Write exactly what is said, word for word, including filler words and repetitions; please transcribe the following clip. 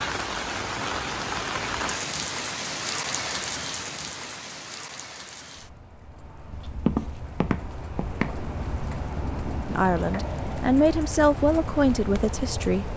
Ireland, and made himself well acquainted with its history,